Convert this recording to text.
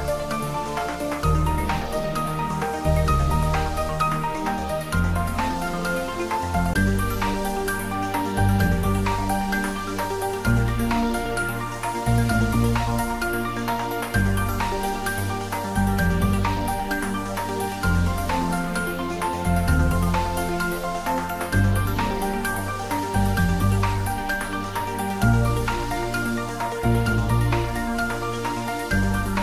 (no speech)